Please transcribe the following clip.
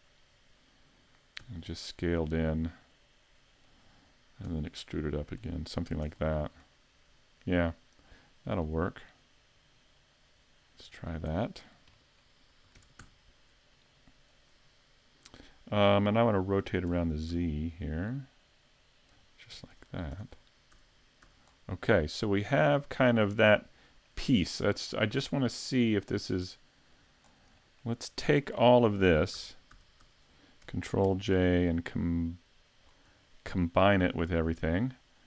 and just scaled in and then extruded up again, something like that. Yeah, that'll work. Let's try that. And I want to rotate around the Z here, just like that. Okay, so we have kind of that piece. I just want to see if this is, let's take all of this, Control J, and combine it with everything.